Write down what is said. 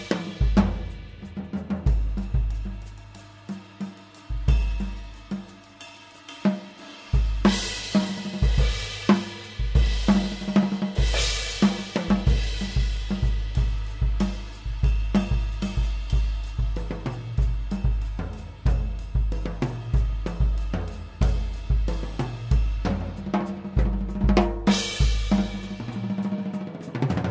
(no speech)